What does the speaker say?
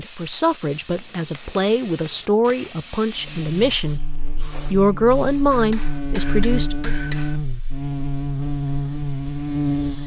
for suffrage, but as a play with a story, a punch, and a mission, Your Girl and Mine is produced